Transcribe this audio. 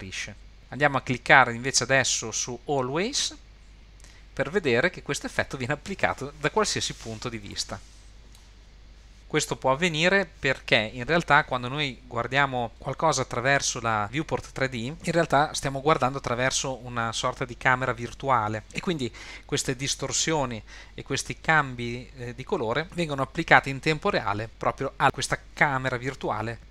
colpisce. Andiamo a cliccare invece adesso su Always per vedere che questo effetto viene applicato da qualsiasi punto di vista. Questo può avvenire perché in realtà quando noi guardiamo qualcosa attraverso la viewport 3D, in realtà stiamo guardando attraverso una sorta di camera virtuale e quindi queste distorsioni e questi cambi di colore vengono applicati in tempo reale proprio a questa camera virtuale